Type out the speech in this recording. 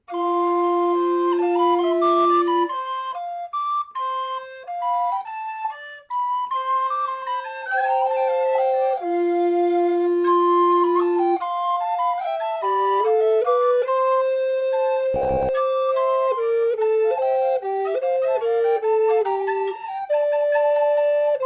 (no speech)